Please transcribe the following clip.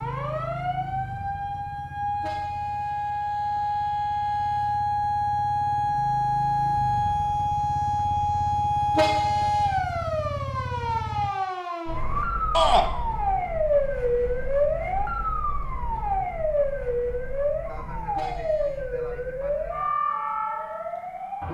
(no speech)